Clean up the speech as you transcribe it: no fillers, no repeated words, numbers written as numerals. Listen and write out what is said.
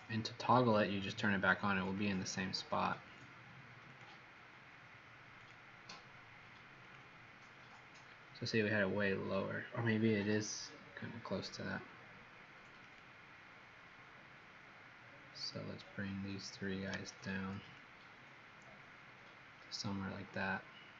And to toggle it, you just turn it back on. It will be in the same spot. So see, we had it way lower, or maybe it is kind of close to that. So let's bring these three guys down somewhere like that.